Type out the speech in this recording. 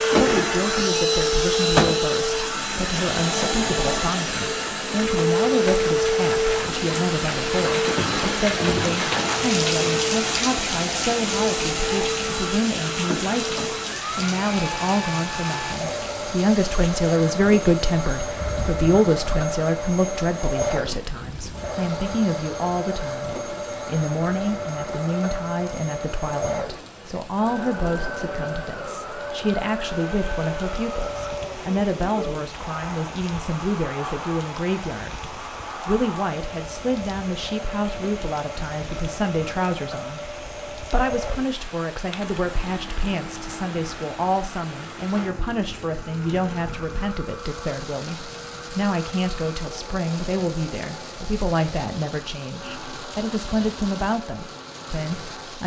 Totally guilty as if their position be reversed, but to her unspeakable astonishment, Anthony not only lifted his cap, which he had never done before, but said eagerly, "I know, Letty, I have tried so hard to be patient with the whim Anthony's liking, and now it has all gone for nothing." The youngest Twin Sailor was very good-tempered, but the oldest Twin Sailor can look dreadfully fierce at times. "I am thinking of you all the time, in the morning and at the noontide and at the twilight." So all her boasts had come to this. She had actually whipped one of her pupils. Annetta Bell's worst crime was eating some blueberries that grew in the graveyard. Willie White had slid down the sheep-house roof a lot of times with his Sunday trousers on. But I was punished for it because I had to wear patched pants to Sunday school all summer, and when you're punished for a thing, you don't have to repent of it, declared Willie. Now I can't go till spring, but they will be there, for people like that never change. That is the splendid thing about them. Then